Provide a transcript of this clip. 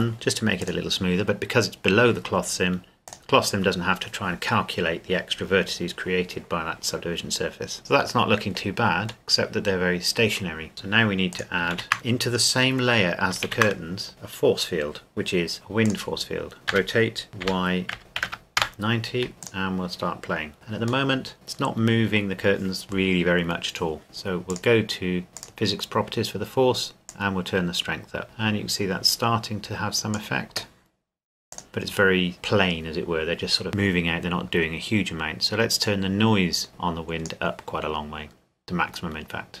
just to make it a little smoother, but because it's below the cloth sim doesn't have to try and calculate the extra vertices created by that subdivision surface. So that's not looking too bad, except that they're very stationary. So now we need to add into the same layer as the curtains a force field, which is a wind force field. Rotate Y 90 and we'll start playing. And at the moment it's not moving the curtains really very much at all. So we'll go to the physics properties for the force and we'll turn the strength up. And you can see that's starting to have some effect. But it's very plain, as it were. They're just sort of moving out, they're not doing a huge amount. So let's turn the noise on the wind up quite a long way, to maximum in fact.